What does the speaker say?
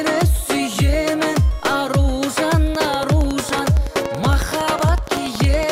(no speech)